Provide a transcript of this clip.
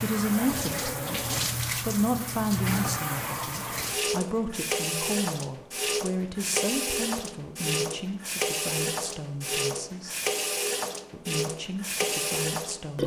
It is a native, but not found in this neighbourhood. I brought it from Cornwall, where it is so plentiful in the chinks of the granite stone faces. In the chinks of the granite stone